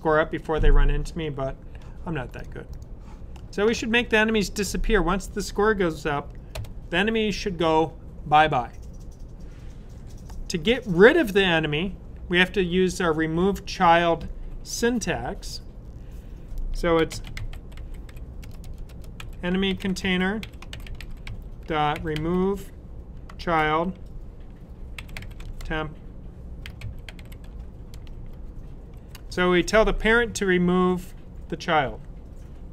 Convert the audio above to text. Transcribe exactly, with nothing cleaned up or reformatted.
score up before they run into me, but I'm not that good. So we should make the enemies disappear. Once the score goes up, the enemy should go bye-bye. To get rid of the enemy, we have to use our remove child syntax. So it's enemy container dot remove child temp. So we tell the parent to remove the child.